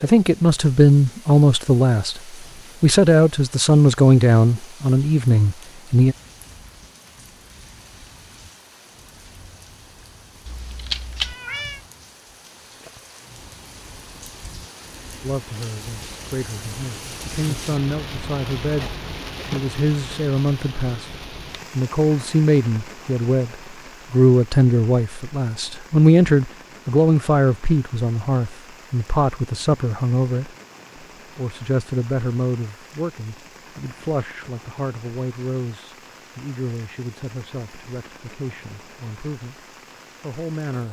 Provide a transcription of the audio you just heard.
I think it must have been almost the last. We set out as the sun was going down on an evening in the... Love to her was greater than his. The king's son knelt beside her bed. It was his ere a month had passed, and the cold sea maiden he had wed grew a tender wife at last. When we entered, a glowing fire of peat was on the hearth, and the pot with the supper hung over it, or suggested a better mode of working. It would flush like the heart of a white rose, and eagerly she would set herself to rectification or improvement. Her whole manner